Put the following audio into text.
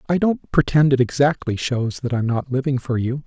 I don't pretend it exactly shows that I'm not living for you.